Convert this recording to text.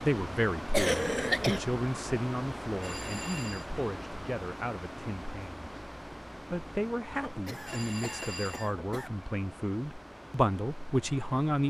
They were very poor, the children sitting on the floor and eating their porridge together out of a tin pan. But they were happy in the midst of their hard work and plain food. Bundle, which he hung on the